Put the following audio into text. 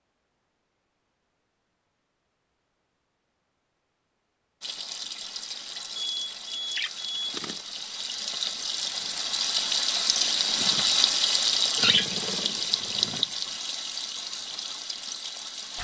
(no speech)